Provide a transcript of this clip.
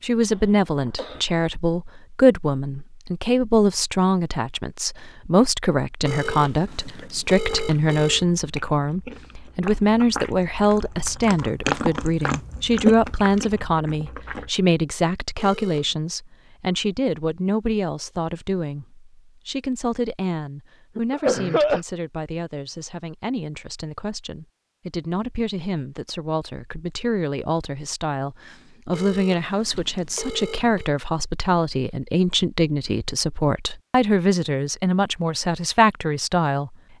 She was a benevolent, charitable, good woman, and capable of strong attachments, most correct in her conduct, strict in her notions of decorum, and with manners that were held a standard of good breeding. She drew up plans of economy, she made exact calculations, and she did what nobody else thought of doing. She consulted Anne, who never seemed considered by the others as having any interest in the question. It did not appear to him that Sir Walter could materially alter his style of living in a house which had such a character of hospitality and ancient dignity to support. He eyed her visitors in a much more satisfactory style,